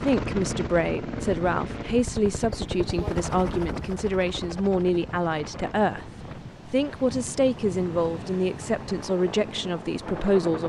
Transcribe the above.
think, Mr. Bray," said Ralph, hastily substituting for this argument considerations more nearly allied to Earth. "Think what a stake is involved in the acceptance or rejection of these proposals